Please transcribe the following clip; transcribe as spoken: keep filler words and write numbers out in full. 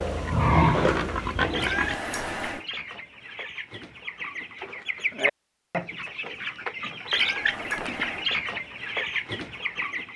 (no speech)